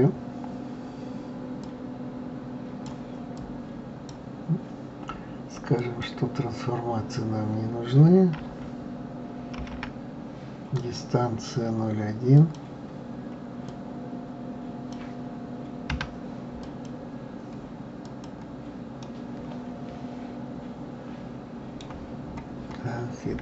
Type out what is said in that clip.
Скажем, что трансформации нам не нужны. Дистанция 0,1.